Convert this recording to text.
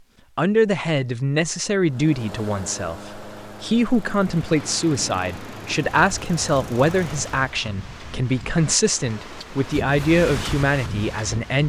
Under the head of necessary duty to oneself, he who contemplates suicide should ask himself whether his action can be consistent with the idea of humanity as an end